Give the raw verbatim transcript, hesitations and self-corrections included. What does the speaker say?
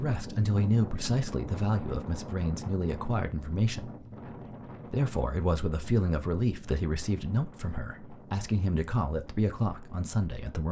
rest until he knew precisely the value of Miss Vrain's newly acquired information. Therefore, it was with a feeling of relief that he received a note from her, asking him to call at three o'clock on Sunday at the